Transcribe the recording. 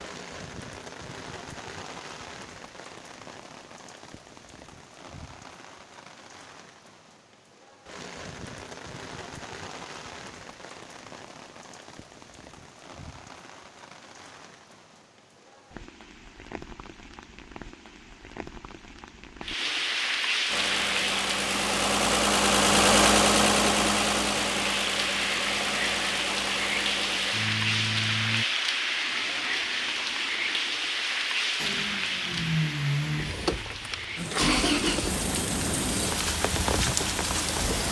(no speech)